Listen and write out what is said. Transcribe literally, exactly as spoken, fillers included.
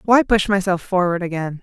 Why push myself forward again?